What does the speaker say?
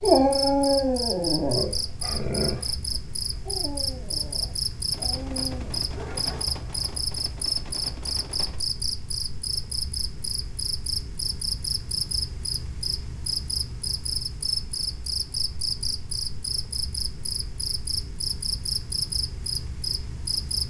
(no speech)